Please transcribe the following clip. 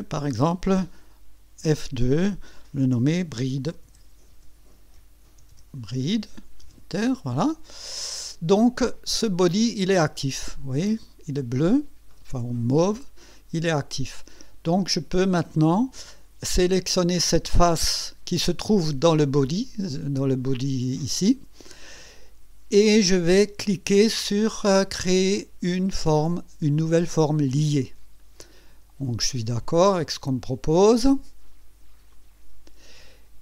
par exemple F2, le nommer bride. Bride, enter, voilà. Donc ce body il est actif, vous voyez, il est bleu, enfin mauve, il est actif. Donc je peux maintenant sélectionner cette face qui se trouve dans le body ici, et je vais cliquer sur créer une nouvelle forme liée. Donc je suis d'accord avec ce qu'on me propose.